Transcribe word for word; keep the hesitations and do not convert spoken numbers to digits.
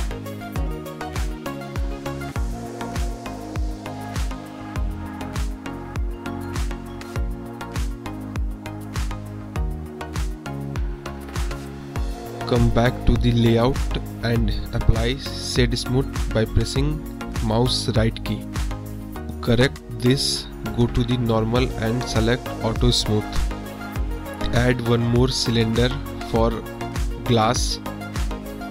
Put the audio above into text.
Come back to the layout and apply Shade Smooth by pressing mouse right key. To correct this, go to the normal and select Auto Smooth. Add one more cylinder for glass.